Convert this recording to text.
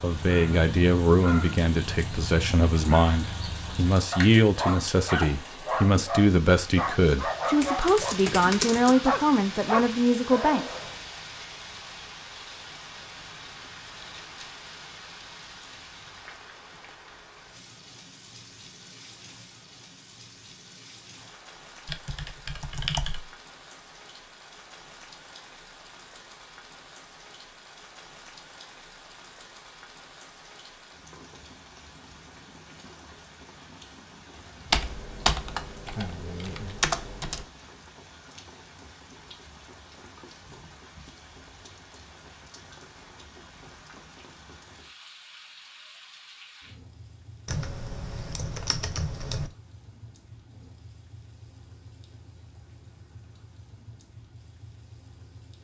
A vague idea of ruin began to take possession of his mind. He must yield to necessity. He must do the best he could. He was supposed to be gone to an early performance at one of the musical banks.